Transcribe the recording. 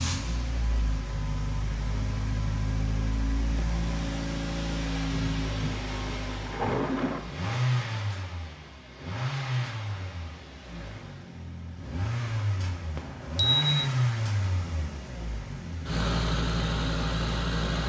(no speech)